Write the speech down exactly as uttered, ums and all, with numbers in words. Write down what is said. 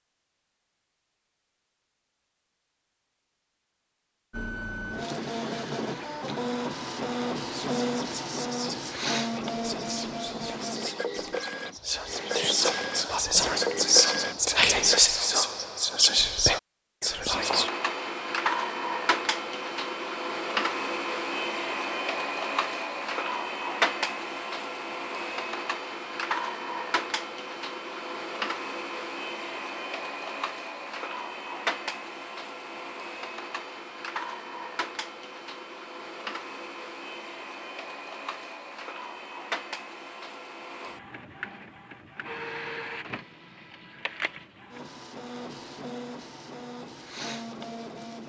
(no speech)